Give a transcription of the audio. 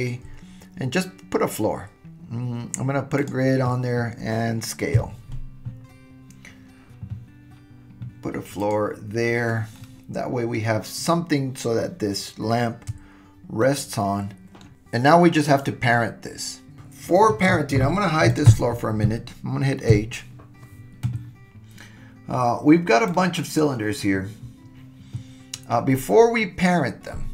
and just put a floor. I'm going to put a grid on there and scale. Put a floor there. That way we have something so that this lamp rests on. And now we just have to parent this. For parenting, I'm going to hide this floor for a minute. I'm going to hit H. We've got a bunch of cylinders here. Before we parent them,